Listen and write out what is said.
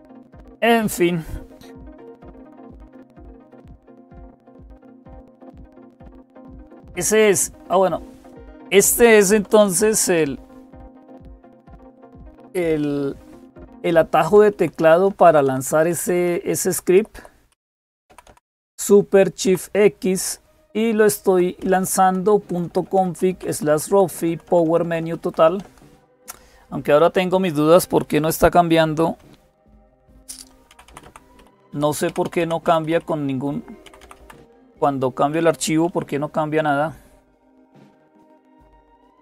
En fin. Ese es... Ah, bueno. Este es entonces el atajo de teclado para lanzar ese script. Super Shift X. Y lo estoy lanzando .config/rofi power menu total. Aunque ahora tengo mis dudas por qué no está cambiando. No sé por qué no cambia con ningún... Cuando cambio el archivo, por qué no cambia nada.